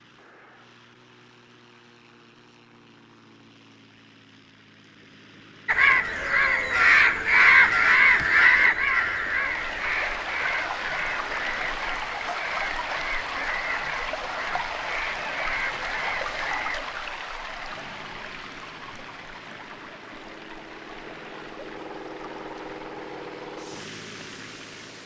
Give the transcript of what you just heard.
(no speech)